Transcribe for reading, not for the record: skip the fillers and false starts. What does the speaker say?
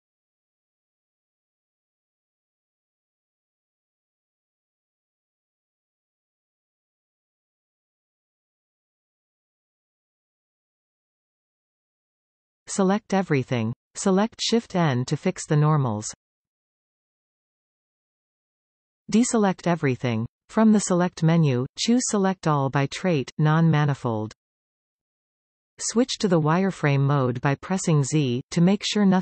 Select everything. Select Shift-N to fix the normals. Deselect everything. From the Select menu, choose Select All by Trait, Non-Manifold. Switch to the wireframe mode by pressing Z, to make sure nothing